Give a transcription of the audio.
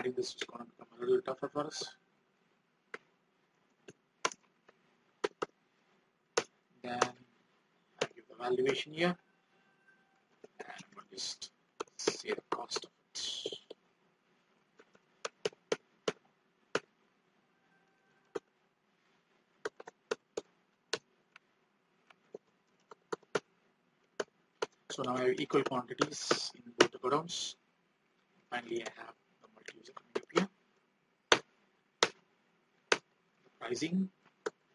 think this is going to become a little tougher for us. Then I give the valuation here, and we'll just say the cost of it. So now I have equal quantities in both the godowns. Finally, I have the multi-user coming up here. The pricing,